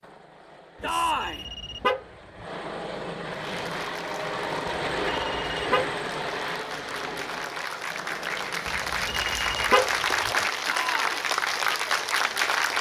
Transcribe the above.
Die!